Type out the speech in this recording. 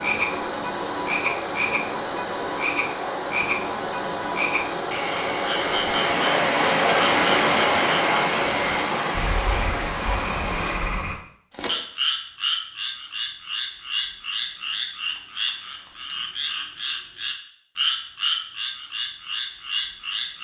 (no speech)